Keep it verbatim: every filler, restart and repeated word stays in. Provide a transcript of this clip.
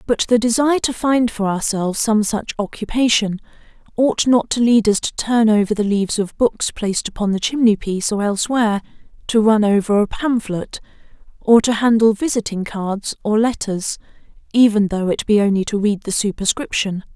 But the desire to find for ourselves some such occupation ought not to lead us to turn over the leaves of books placed upon the chimney-piece or elsewhere, to run over a pamphlet, or to handle visiting cards or letters, even though it be only to read the superscription.